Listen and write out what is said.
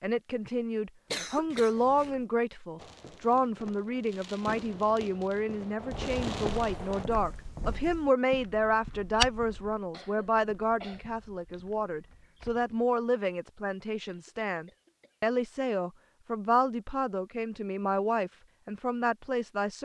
and it continued, "Hunger long and grateful, drawn from the reading of the mighty volume wherein is never changed the white nor dark. Of him were made thereafter divers runnels, whereby the garden Catholic is watered, so that more living its plantations stand. Eliseo, from Val di Pardo came to me my wife, and from that place thy